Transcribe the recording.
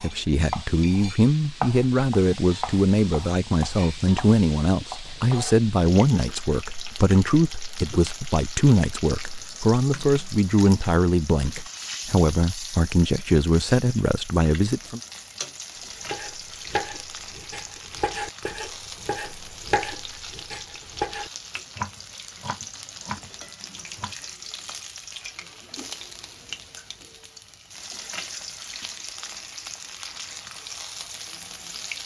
If she had to leave him, he had rather it was to a neighbor like myself than to anyone else. I have said by one night's work, but in truth it was by 2 nights' work, for on the first we drew entirely blank. However, our conjectures were set at rest by a visit from...